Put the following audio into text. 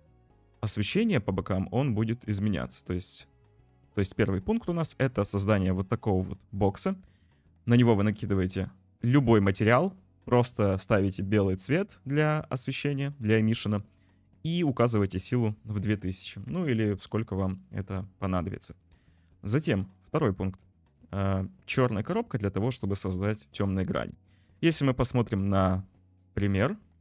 освещение по бокам, он будет изменяться. То есть первый пункт у нас это создание вот такого вот бокса. На него вы накидываете любой материал, просто ставите белый цвет для освещения, для эмишена, и указываете силу в 2000, ну или сколько вам это понадобится. Затем второй пункт. Черная коробка для того, чтобы создать темные грани. Если мы посмотрим на пример,